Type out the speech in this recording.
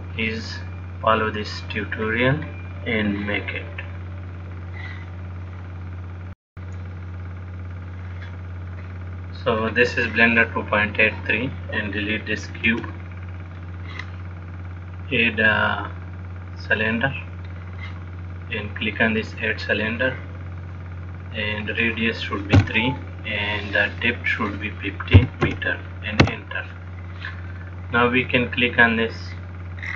is follow this tutorial and make it. So this is Blender 2.83 and delete this cube. Add a cylinder and click on this add cylinder, and radius should be 3 and the depth should be 15 meter and enter. Now we can click on this